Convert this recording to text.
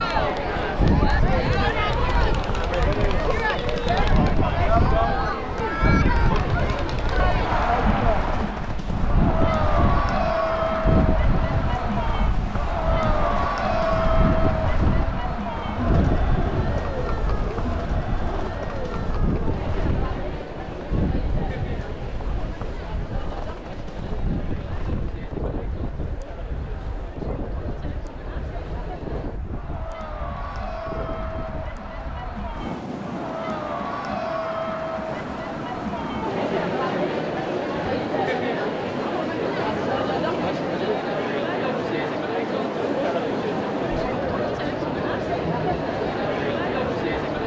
(no speech)